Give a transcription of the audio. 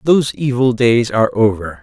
Those evil days are over.